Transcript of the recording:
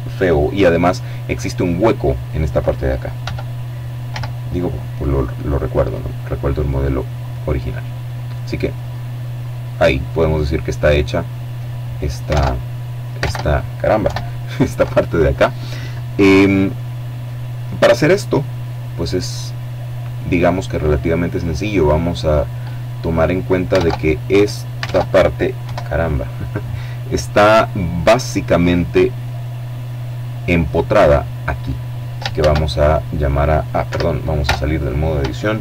feo, y además existe un hueco en esta parte de acá. Digo, pues lo recuerdo, ¿no? Recuerdo el modelo original. Así que ahí podemos decir que está hecha esta parte de acá. Para hacer esto, pues es, digamos que relativamente sencillo. Vamos a tomar en cuenta de que esta parte, está básicamente empotrada aquí. Así que vamos a llamar vamos a salir del modo de edición